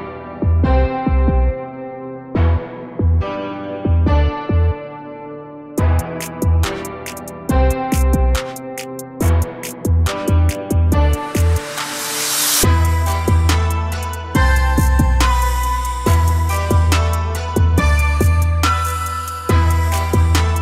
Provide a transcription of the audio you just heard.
(no speech)